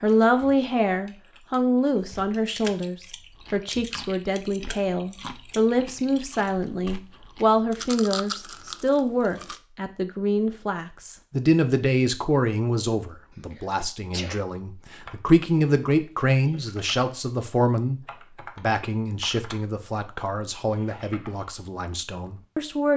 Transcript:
Her lovely hair hung loose on her shoulders, her cheeks were deadly pale, her lips moved silently, while her fingers still worked at the green flax. The din of the day's quarrying was over, the blasting and drilling, the creaking of the great cranes, the shouts of the foreman, the backing and shifting of the flat cars hauling the heavy blocks of limestone.